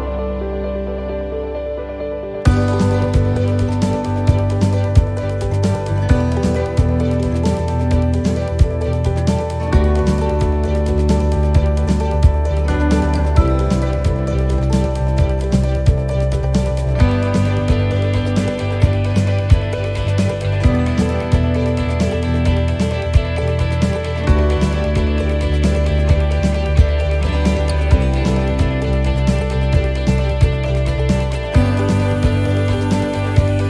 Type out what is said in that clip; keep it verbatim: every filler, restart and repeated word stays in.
(no speech)